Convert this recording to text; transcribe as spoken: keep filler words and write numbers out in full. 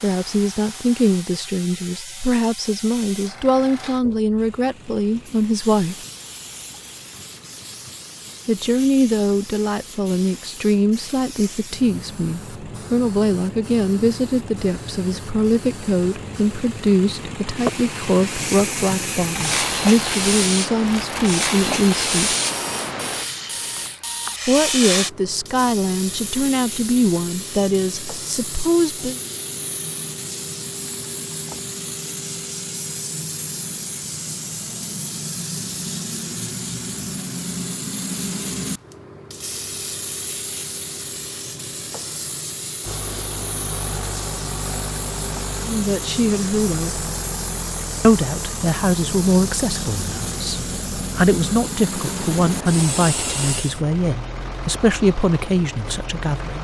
Perhaps he is not thinking of the strangers. Perhaps his mind is dwelling fondly and regretfully on his wife. The journey, though delightful in the extreme, slightly fatigues me. Colonel Blaylock again visited the depths of his prolific coat and produced a tightly corked, rough black bottle. Mister Bloom was on his feet in an instant. What if the Skyland should turn out to be one? That is, suppose that... that she had heard of. No doubt their houses were more accessible than ours, and it was not difficult for one uninvited to make his way in, especially upon occasion of such a gathering.